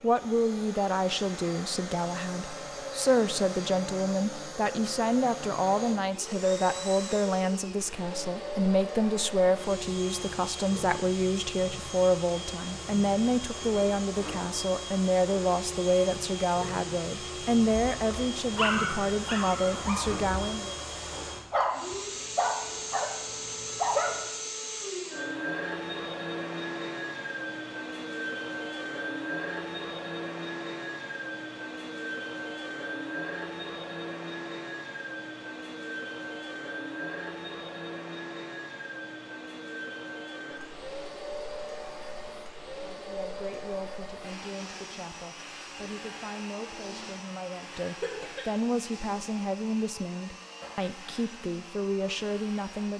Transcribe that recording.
"What will ye that I shall do?" said Galahad. "Sir," said the gentlewoman, "that ye send after all the knights hither that hold their lands of this castle, and make them to swear for to use the customs that were used heretofore of old time." And then they took the way unto the castle, and there they lost the way that Sir Galahad rode. And there everych of them departed from other, and Sir Gawain great will for to enter into the chapel, but he could find no place where he might enter. Then was he passing heavy and dismayed. "Knight, keep thee, for we assure thee nothing but